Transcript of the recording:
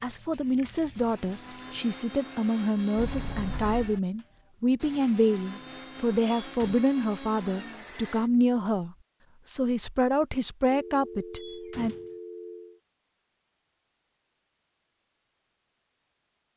As for the minister's daughter, she sitteth among her nurses and tirewomen, weeping and wailing, for they have forbidden her father to come near her. So he spread out his prayer carpet and